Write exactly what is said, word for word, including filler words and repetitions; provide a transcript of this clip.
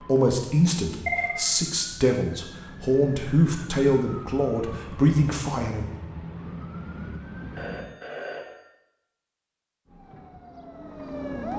Almost instantly, six devils, horned, hoofed, tailed, and clawed, breathing fire and